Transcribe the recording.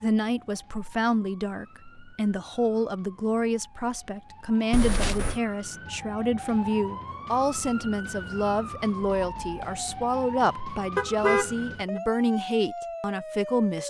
The night was profoundly dark, and the whole of the glorious prospect commanded by the terrace shrouded from view. All sentiments of love and loyalty are swallowed up by jealousy and burning hate on a fickle mistress.